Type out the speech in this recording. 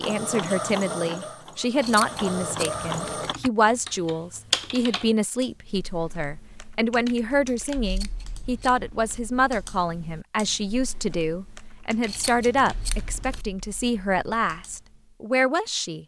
answered her timidly. She had not been mistaken. He was Jules. He had been asleep, he told her, and when he heard her singing, he thought it was his mother calling him, as she used to do, and had started up, expecting to see her at last. Where was she?